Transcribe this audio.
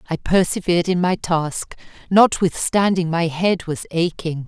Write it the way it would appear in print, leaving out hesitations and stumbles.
I persevered in my task, notwithstanding my head was aching.